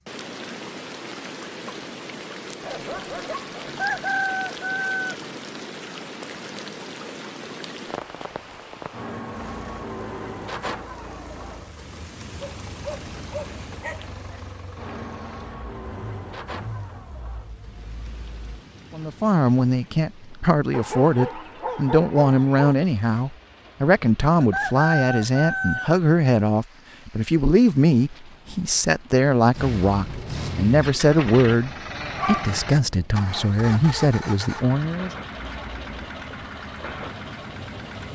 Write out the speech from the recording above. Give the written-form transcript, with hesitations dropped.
On the farm when they can't hardly afford it and don't want him around anyhow. I reckon Tom would fly at his aunt and hug her head off, but if you believe me, he sat there like a rock and never said a word. It disgusted Tom Sawyer, and he said it was the orange.